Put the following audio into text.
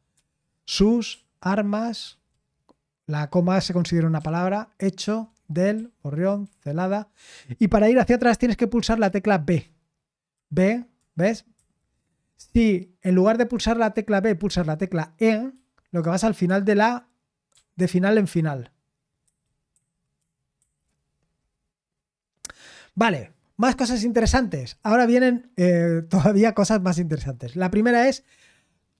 sus armas, la coma se considera una palabra, hecho del gorrión, celada. Y para ir hacia atrás tienes que pulsar la tecla B. B, ¿ves? Si en lugar de pulsar la tecla B pulsas la tecla E, lo que vas al final de final en final. Vale, más cosas interesantes. Ahora vienen todavía cosas más interesantes. La primera es